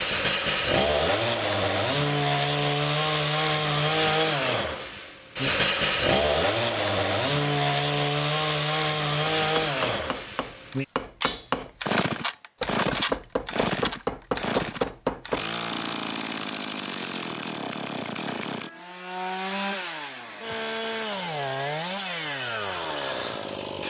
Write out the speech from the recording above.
(no speech)